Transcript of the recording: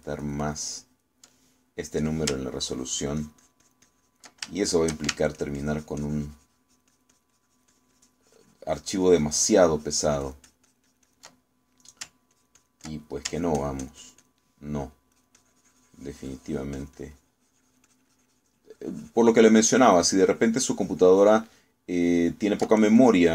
aumentar más este número en la resolución, y eso va a implicar terminar con un archivo demasiado pesado, y pues que no, vamos, no, definitivamente. Por lo que le mencionaba, si de repente su computadora tiene poca memoria